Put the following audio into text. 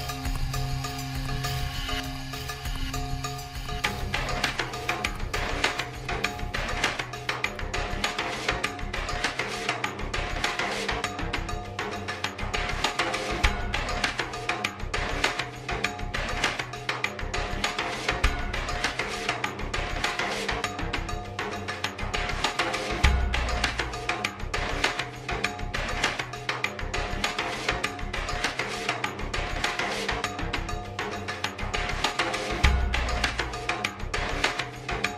(no speech)